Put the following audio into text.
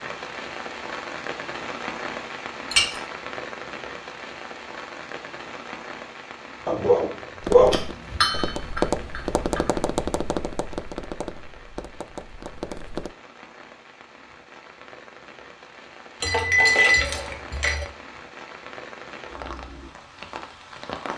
(no speech)